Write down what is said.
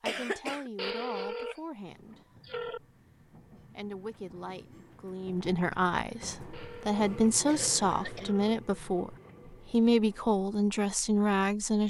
I can tell you it all beforehand. And a wicked light gleamed in her eyes that had been so soft a minute before. He may be cold and dressed in rags and a